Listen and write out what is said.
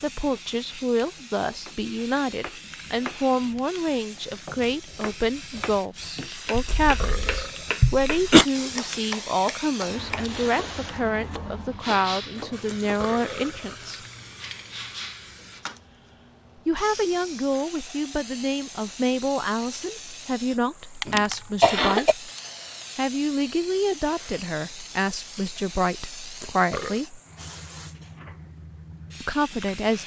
The porters will thus be united, and form one range of great open gulfs or caverns, ready to receive all comers and direct the current of the crowd into the narrower entrance. "You have a young girl with you by the name of Mabel Allison, have you not?" asked Mr. Bright. "Have you legally adopted her?" asked Mr. Bright, quietly. Confident as